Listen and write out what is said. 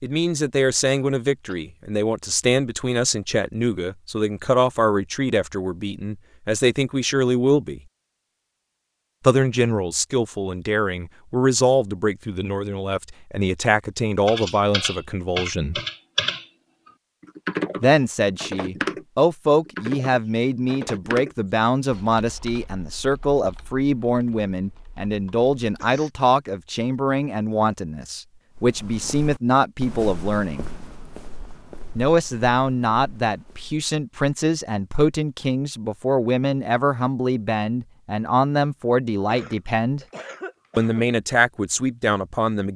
It means that they are sanguine of victory, and they want to stand between us and Chattanooga so they can cut off our retreat after we're beaten, as they think we surely will be. Southern generals, skillful and daring, were resolved to break through the Northern left, and the attack attained all the violence of a convulsion. Then said she, O folk, ye have made me to break the bounds of modesty and the circle of free-born women, and indulge in idle talk of chambering and wantonness, which beseemeth not people of learning. Knowest thou not that puissant princes and potent kings before women ever humbly bend, and on them for delight depend? When the main attack would sweep down upon them